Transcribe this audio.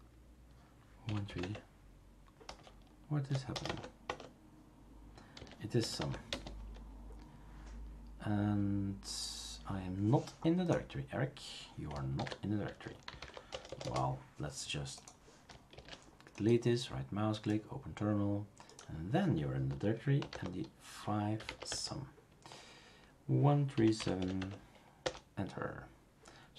1 3. What is happening? It is summer. And I am not in the directory. Eric, you are not in the directory. Well, let's just delete this, right mouse click, open terminal, and then you're in the directory and the 5 sum. 137, enter.